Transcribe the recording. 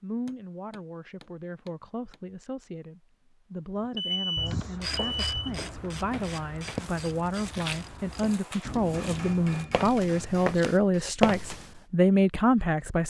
Moon and water worship were therefore closely associated. The blood of animals and the sap of plants were vitalized by the water of life and under control of the moon. Colliers held their earliest strikes. They made compacts by